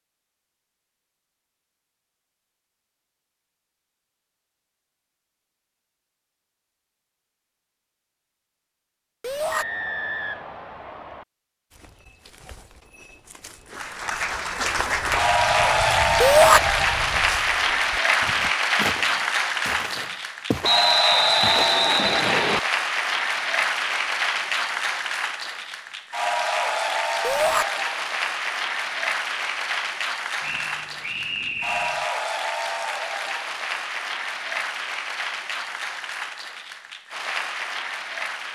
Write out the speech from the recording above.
(no speech)